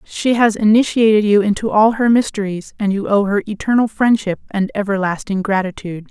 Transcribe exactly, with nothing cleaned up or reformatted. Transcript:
She has initiated you into all her mysteries, and you owe her eternal friendship and everlasting gratitude.